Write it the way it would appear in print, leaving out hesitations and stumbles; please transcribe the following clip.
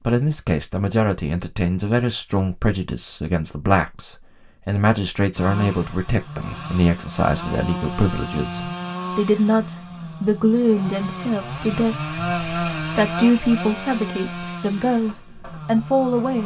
but in this case the majority entertains a very strong prejudice against the blacks, and the magistrates are unable to protect them in the exercise of their legal privileges. They did not begloom themselves to death, but do people fabricate them go and fall away?